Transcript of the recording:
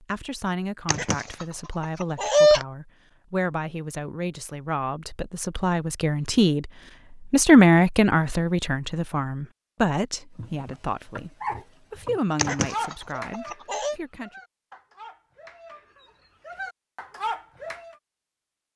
After signing a contract for the supply of electrical power, whereby he was outrageously robbed, but the supply was guaranteed, Mr. Merrick and Arthur returned to the farm. But, he added thoughtfully, a few among them might subscribe. If your country...